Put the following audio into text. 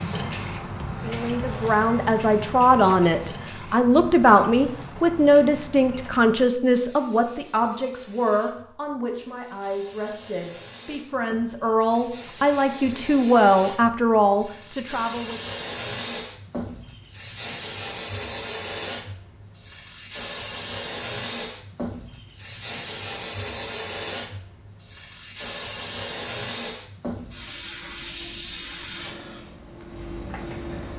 feeling the ground as I trod on it. I looked about me with no distinct consciousness of what the objects were on which my eyes rested. Be friends, Earl. I like you too well, after all, to travel with...